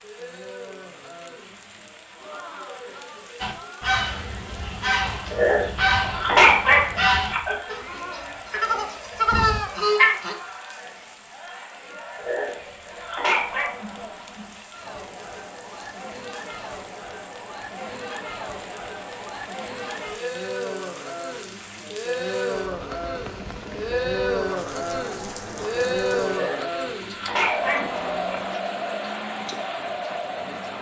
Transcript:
(no speech)